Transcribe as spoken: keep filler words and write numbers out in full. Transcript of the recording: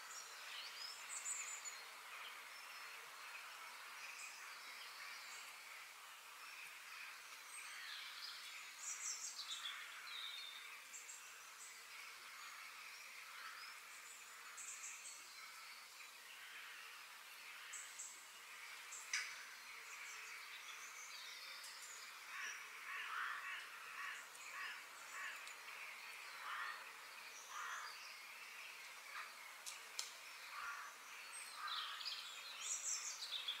You